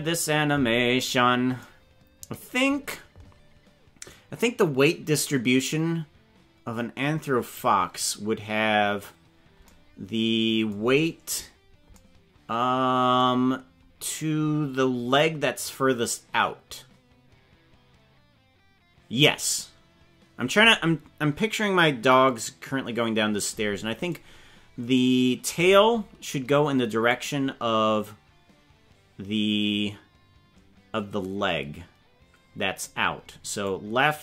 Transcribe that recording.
this animation. I think the weight distribution of an Anthrofox would have the weight to the leg that's furthest out. Yes. I'm picturing my dogs currently going down the stairs, and I think the tail should go in the direction of the leg that's out. So left,